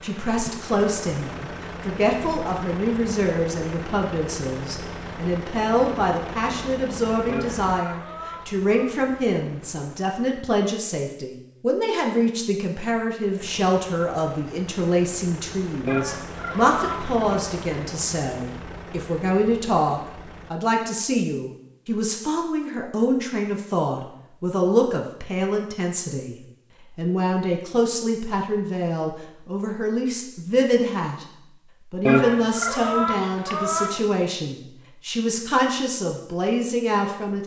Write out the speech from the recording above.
She pressed close to him, forgetful of her new reserves and repugnances, and impelled by the passionate absorbing desire to wring from him some definite pledge of safety. When they had reached the comparative shelter of the interlacing trees, Moffatt paused again to say, "If we're going to talk, I'd like to see you." He was following her own train of thought with a look of pale intensity, and wound a closely patterned veil over her least vivid hat. But even thus toned down to the situation, she was conscious of blazing out from it